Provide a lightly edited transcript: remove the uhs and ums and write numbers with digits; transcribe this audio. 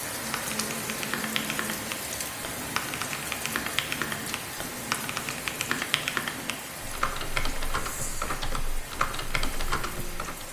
(no speech)